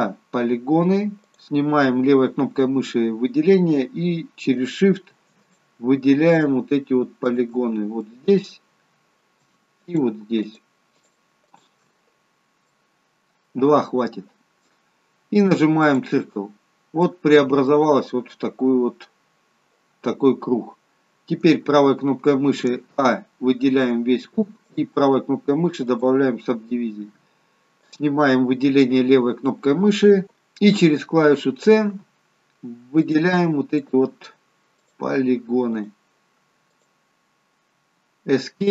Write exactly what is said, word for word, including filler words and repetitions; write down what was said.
полигоны, снимаем левой кнопкой мыши выделение и через Shift выделяем вот эти вот полигоны. Вот здесь и вот здесь. Два хватит. И нажимаем Circle. Вот преобразовалось вот в такой вот такой круг. Теперь правой кнопкой мыши А выделяем весь куб и правой кнопкой мыши добавляем Subdivision. Снимаем выделение левой кнопкой мыши и через клавишу C выделяем вот эти вот полигоны. Escape.